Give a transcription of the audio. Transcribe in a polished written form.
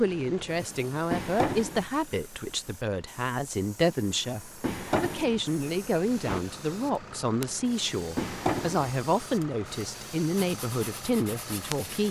Equally interesting, however, is the habit which the bird has in Devonshire of occasionally going down to the rocks on the seashore, as I have often noticed in the neighbourhood of Teignmouth and Torquay.